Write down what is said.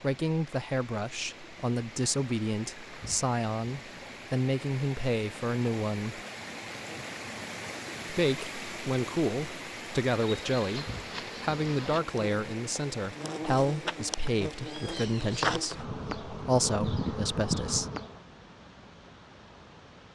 breaking the hairbrush on the disobedient scion, then making him pay for a new one. Bake, when cool, together with jelly, having the dark layer in the center. Hell is paved with good intentions. Also, asbestos.